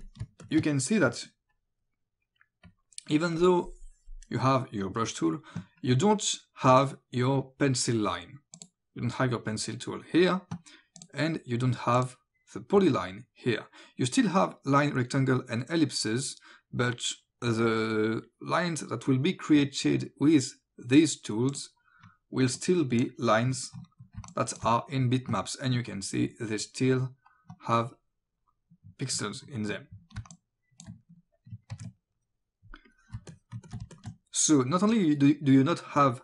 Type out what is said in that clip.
you can see that even though you have your brush tool, you don't have your pencil line. You don't have your pencil tool here, and you don't have the polyline here. You still have line, rectangle, and ellipses, but the lines that will be created with these tools will still be lines that are in bitmaps, and you can see they still have pixels in them. So not only do you not have